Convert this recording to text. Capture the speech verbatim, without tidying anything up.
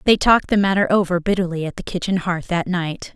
They talked the matter over bitterly at the kitchen hearth that night.